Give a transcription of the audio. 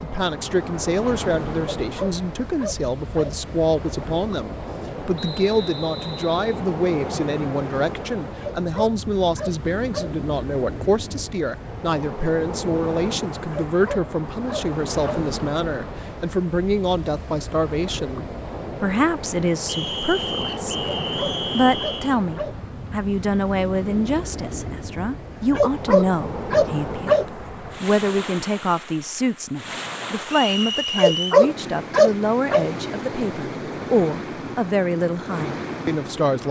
Panic-stricken sailors ran to their stations and took in sail before the squall was upon them. But the gale did not drive the waves in any one direction, and the helmsman lost his bearings and did not know what course to steer. Neither parents nor relations could divert her from punishing herself in this manner, and from bringing on death by starvation. Perhaps it is superfluous. But tell me, have you done away with injustice, Ezra? You ought to know, he appealed, whether we can take off these suits now. The flame of the candle reached up to the lower edge of the paper, or a very little higher. Of stars